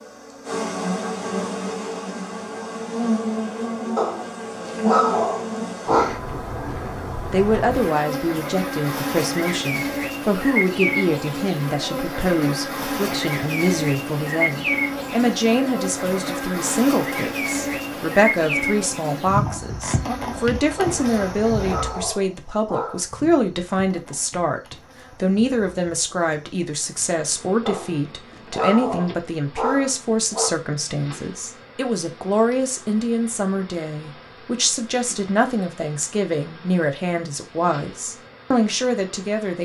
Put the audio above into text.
They would otherwise be rejected at the first motion, for who would give ear to him that should propose affliction and misery for his end? Emma Jane had disposed of 3 single cakes, Rebecca of 3 small boxes, for a difference in their ability to persuade the public was clearly defined at the start, though neither of them ascribed either success or defeat to anything but the imperious force of circumstances. It was a glorious Indian summer day, which suggested nothing of Thanksgiving, near at hand as it was. Feeling sure that together they